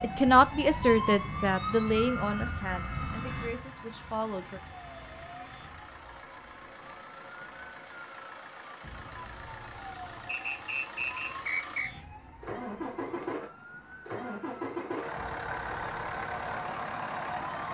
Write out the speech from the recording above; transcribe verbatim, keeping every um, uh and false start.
It cannot be asserted that the laying on of hands and the graces which followed were